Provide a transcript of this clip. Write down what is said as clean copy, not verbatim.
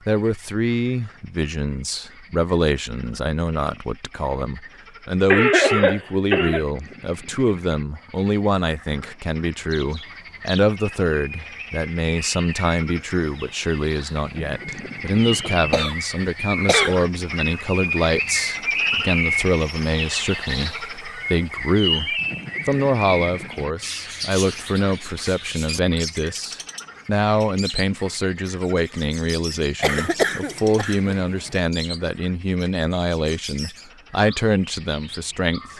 There were 3 visions, revelations, I know not what to call them, and though each seemed equally real, of 2 of them, only one, I think, can be true, and of the 3rd, that may sometime be true, but surely is not yet. But in those caverns, under countless orbs of many-colored lights, again the thrill of a maze shook me, they grew. From Norhala, of course, I looked for no perception of any of this. Now, in the painful surges of awakening realization, a full human understanding of that inhuman annihilation, I turned to them for strength,